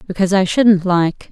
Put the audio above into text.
because I shouldn't like